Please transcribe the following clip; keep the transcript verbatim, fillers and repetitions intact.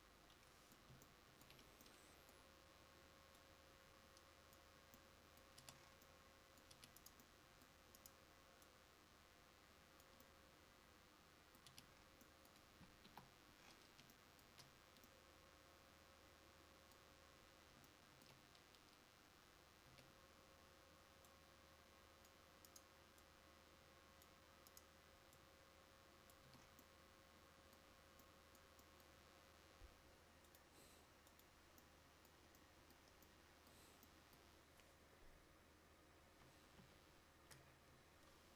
(no speech)